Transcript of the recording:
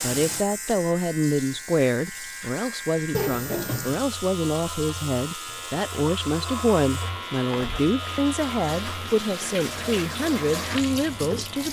But if that fellow hadn't been squared, or else wasn't drunk, or else wasn't off his head, that horse must have won. My Lord Duke, things ahead, would have sent 300 Blue Liberals to the